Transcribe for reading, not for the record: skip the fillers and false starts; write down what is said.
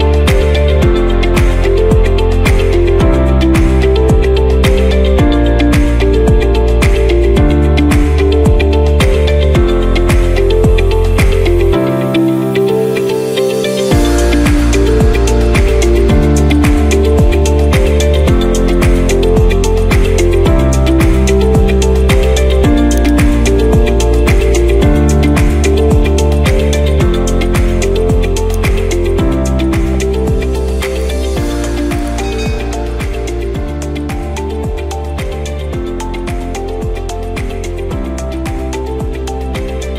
(no speech)